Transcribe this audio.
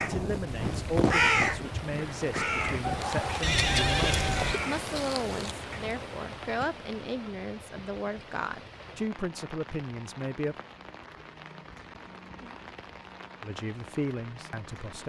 It eliminates all difference which may exist between the perception and the emotion. Must the little ones, therefore, grow up in ignorance of the Word of God. Two principal opinions may be apology of the feelings and to posterity.